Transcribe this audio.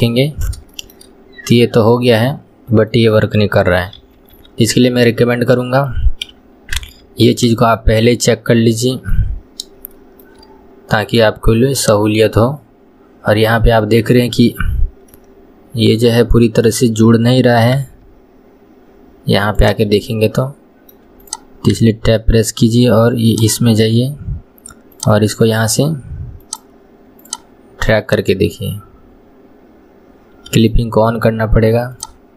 देखेंगे। तो ये तो हो गया है बट ये वर्क नहीं कर रहा है। इसके लिए मैं रिकमेंड करूँगा ये चीज़ को आप पहले चेक कर लीजिए ताकि आपके लिए सहूलियत हो। और यहाँ पे आप देख रहे हैं कि ये जो है पूरी तरह से जुड़ नहीं रहा है। यहाँ पे आके देखेंगे तो इसलिए टैप प्रेस कीजिए और इसमें जाइए और इसको यहाँ से ट्रैक करके देखिए। क्लिपिंग को ऑन करना पड़ेगा।